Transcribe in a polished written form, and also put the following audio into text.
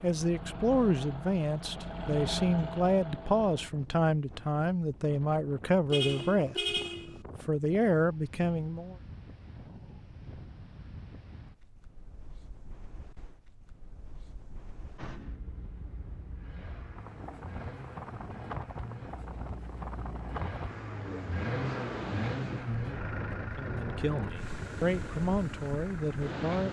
As the explorers advanced, they seemed glad to pause from time to time that they might recover their breath, for the air becoming more. Kill me. Great promontory that had